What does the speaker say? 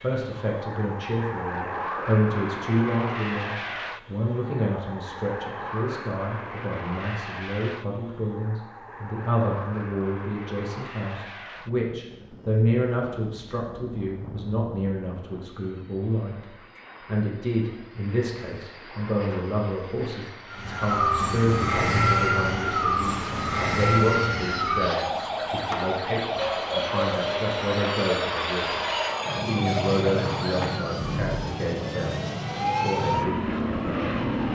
First effect had been a cheerful one, owing to its 2 large windows, one looking out on a stretch of clear sky above a mass of low public buildings, and the other on the wall of the adjacent house, which, though near enough to obstruct the view, was not near enough to exclude all light. And it did, in this case, and though as a lover of horses, his heart stirred the wonders for youth, where he wanted to be today, is to locate and find out just where they go from the wood. He rode over to the other side of the carriage gate down before they leave.